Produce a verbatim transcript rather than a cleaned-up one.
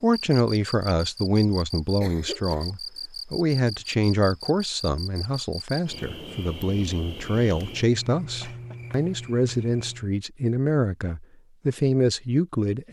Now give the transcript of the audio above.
Fortunately for us, the wind wasn't blowing strong, but we had to change our course some and hustle faster, for the blazing trail chased us. Finest residence streets in America, the famous Euclid